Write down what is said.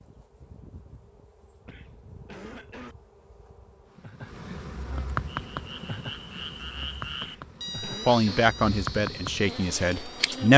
Falling back on his bed and shaking his head. No.